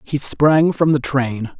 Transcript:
He sprang from the train,